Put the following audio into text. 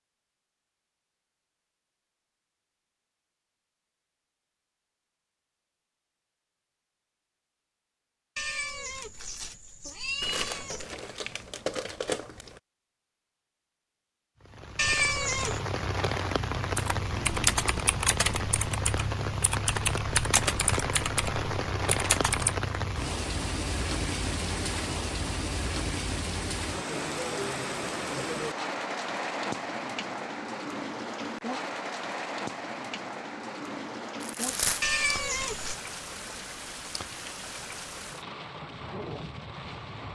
(no speech)